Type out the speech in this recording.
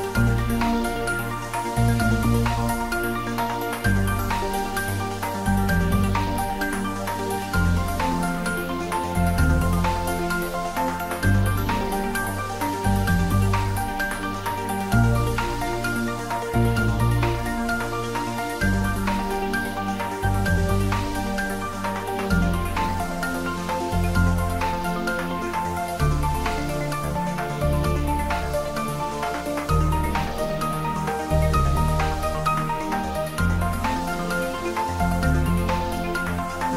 (no speech)